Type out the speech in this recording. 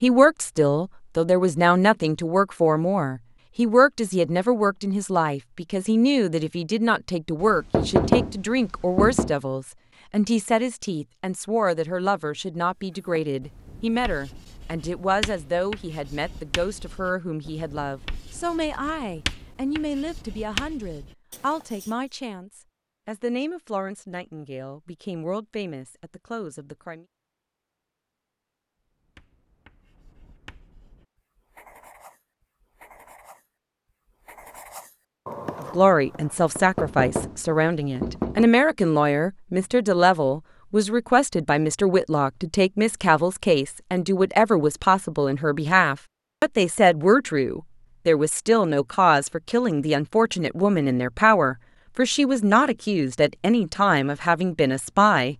He worked still, though there was now nothing to work for more. He worked as he had never worked in his life, because he knew that if he did not take to work, he should take to drink or worse devils. And he set his teeth and swore that her lover should not be degraded. He met her, and it was as though he had met the ghost of her whom he had loved. "So may I, and you may live to be 100. I'll take my chance." As the name of Florence Nightingale became world famous at the close of the Crimean glory and self-sacrifice surrounding it, an American lawyer, Mr. de Level, was requested by Mr. Whitlock to take Miss Cavell's case and do whatever was possible in her behalf. What they said were true. There was still no cause for killing the unfortunate woman in their power, for she was not accused at any time of having been a spy.